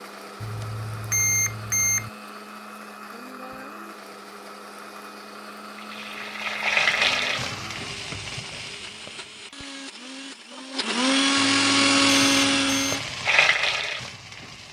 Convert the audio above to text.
(no speech)